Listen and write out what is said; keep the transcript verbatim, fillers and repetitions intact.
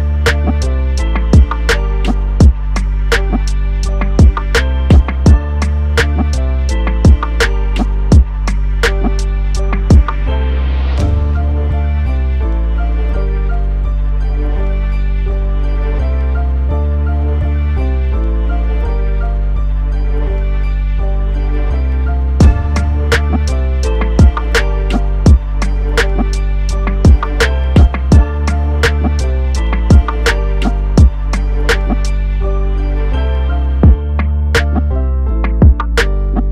(no speech)